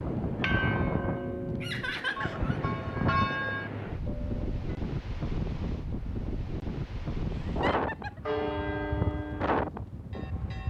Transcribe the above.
(no speech)